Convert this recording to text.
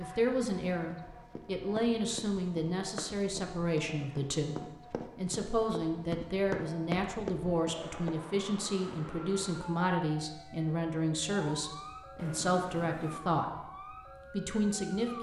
If there was an error, it lay in assuming the necessary separation of the two, and supposing that there is a natural divorce between efficiency in producing commodities and rendering service, and self-directive thought, between significant